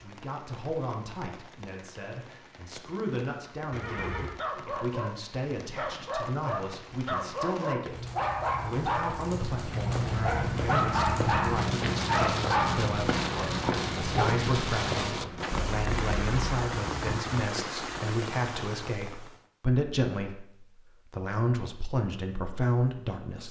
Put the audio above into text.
We've got to hold on tight, Ned said, and screw the nuts down again. If we can stay attached to the Nautilus, we can still make it. I went out on the platform and the skies were threatening. Land lay inside the dense mists, and we had to escape. Opened it gently. The lounge was plunged in profound darkness.